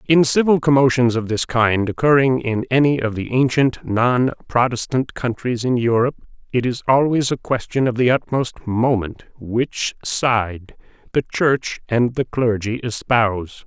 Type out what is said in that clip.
In civil commotions of this kind occurring in any of the ancient non-Protestant countries in Europe, it is always a question of the utmost moment which side the Church and the clergy espouse.